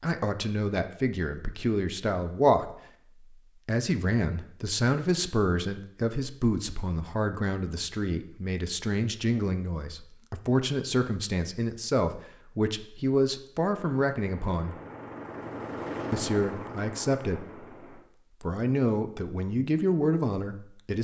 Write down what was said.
I ought to know that figure and peculiar style of walk." As he ran, the sound of his spurs and of his boots upon the hard ground of the street made a strange jingling noise, a fortunate circumstance in itself, which he was far from reckoning upon. "Monsieur, I accept it; for I know that when you give your word of honor, it is